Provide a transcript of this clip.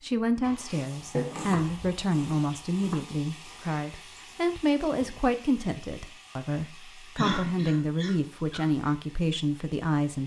She went downstairs, and, returning almost immediately, cried, "Aunt Mabel is quite contented," however, comprehending the relief which any occupation for the eyes and